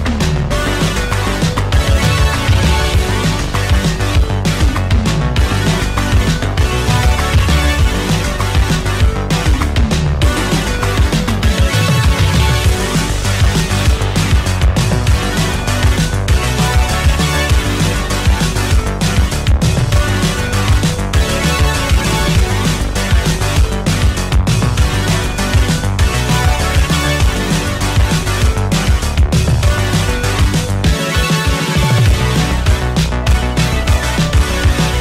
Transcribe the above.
(no speech)